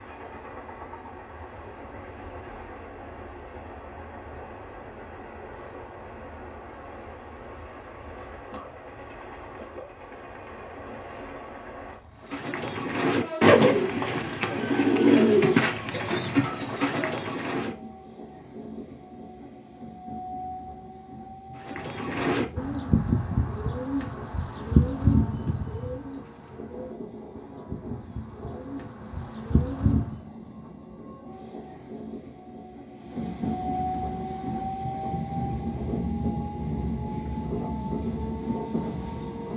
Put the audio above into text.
(no speech)